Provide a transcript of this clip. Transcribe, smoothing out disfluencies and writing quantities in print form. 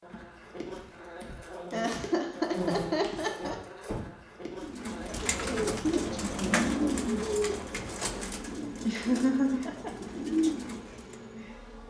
(no speech)